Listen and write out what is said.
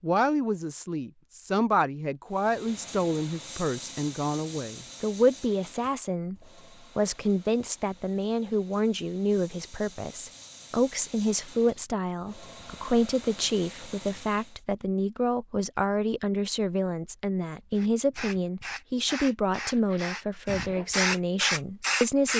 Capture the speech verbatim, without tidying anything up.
While he was asleep, somebody had quietly stolen his purse and gone away. The would-be assassin was convinced that the man who warned you knew of his purpose. Oakes, in his fluent style, acquainted the chief with the fact that the Negro was already under surveillance and that, in his opinion, he should be brought to Mona for further examination. Business